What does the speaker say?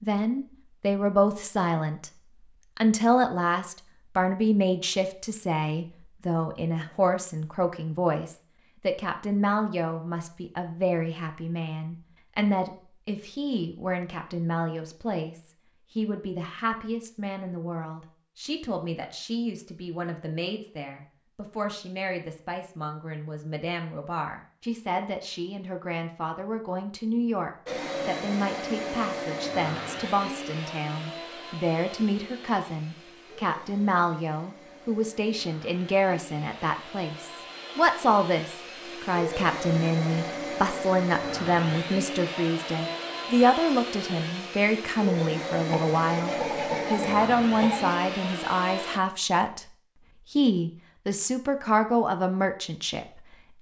Then they were both silent, until at last Barnaby made shift to say, though in a hoarse and croaking voice, that Captain Malyoe must be a very happy man, and that if he were in Captain Malyoe's place he would be the happiest man in the world. "She told me that she used to be one of the maids there, before she married the spicemonger and was Madame Robard. She said that she and her grandfather were going to New York, that they might take passage thence to Boston town, there to meet her cousin, Captain Malyoe, who was stationed in garrison at that place." "What's all this?" cries Captain Manly, bustling up to them with Mr. Freesdeath. The other looked at him very cunningly for a little while, his head on one side and his eyes half shut. He, the supercargo of a merchant ship,